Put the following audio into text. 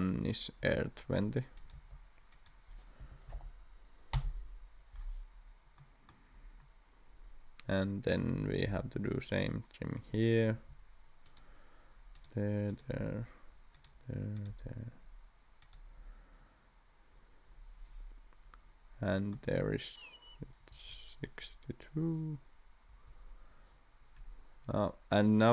Nicht Erdwände. And then we have to do same trim here. There. And there is 62. And now